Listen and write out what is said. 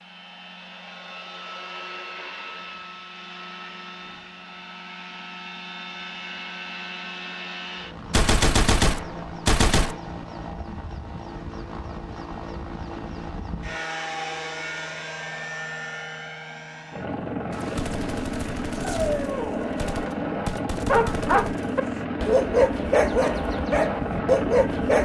(no speech)